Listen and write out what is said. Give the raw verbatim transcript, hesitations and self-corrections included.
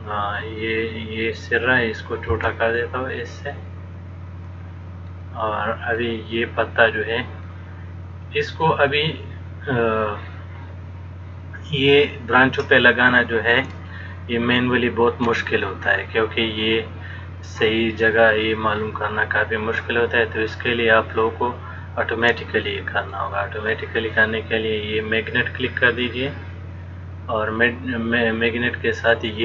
हाँ, ये ये सिरा है, इसको छोटा कर देता हूँ इससे। और अभी ये पत्ता जो है इसको अभी आ, ये ब्रांचों पे लगाना जो है ये मैनुअली बहुत मुश्किल होता है, क्योंकि ये सही जगह ये मालूम करना काफ़ी मुश्किल होता है। तो इसके लिए आप लोगों को ऑटोमेटिकली ये करना होगा। ऑटोमेटिकली करने के लिए ये मैग्नेट क्लिक कर दीजिए और मैग्नेट के साथ ये